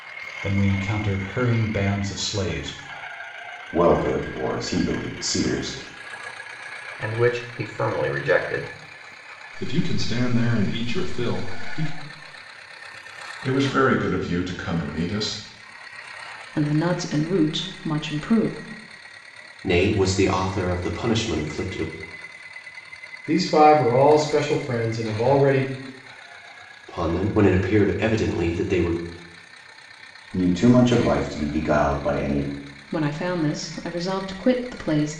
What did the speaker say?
Then we encountered hurrying bands of slaves. Well-good, or as he believed, seers. And which he firmly rejected. If you can stand there and eat your fill. It was very good of you to come and meet us. And the nuts and roots much improved. Nate was the author of The Punishment Afflicted. These 5 were all special friends and have already upon them when it appeared evidently that they knew too much of life to be beguiled by any. When I found this, I resolved to quit the place